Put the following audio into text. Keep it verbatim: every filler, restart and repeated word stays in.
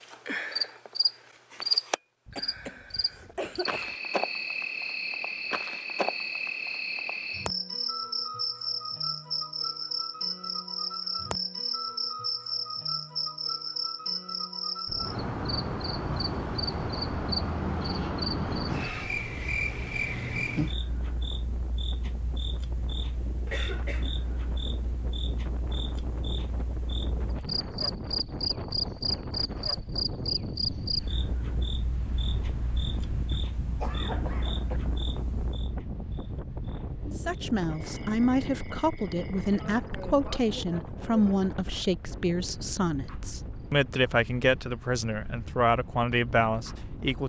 Such mouths I might have coupled it with an apt quotation from one of Shakespeare's sonnets. Admit that if I can get to the prisoner and throw out a quantity of ballast equal